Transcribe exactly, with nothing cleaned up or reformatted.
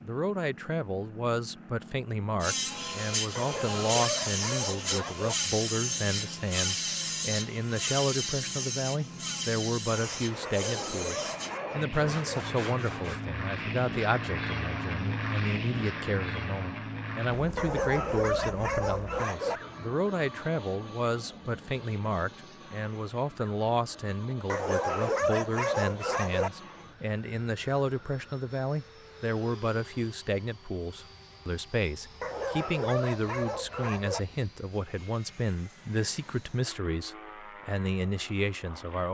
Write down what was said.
The road I traveled was but faintly marked, and was often lost and mingled with rough boulders and sand, and in the shallow depression of the valley there were but a few stagnant pools. In the presence of so wonderful a thing I forgot the object of my journey and the immediate care of the moment, and I went through the great doors that opened on the place. The road I traveled was but faintly marked, and was often lost and mingled with rough boulders and sands, and in the shallow depression of the valley there were but a few stagnant pools, their space keeping only the rude screen as a hint of what had once been the secret mysteries and the initiations of our